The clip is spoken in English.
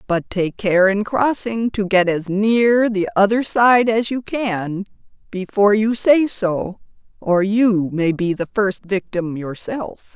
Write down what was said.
But take care in crossing to get as near the other side as you can before you say so, or you may be the first victim yourself.